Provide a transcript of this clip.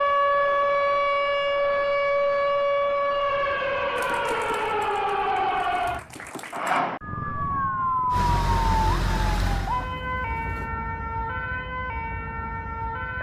(no speech)